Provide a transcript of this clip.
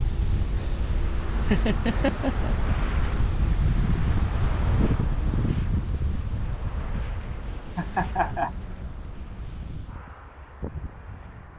(no speech)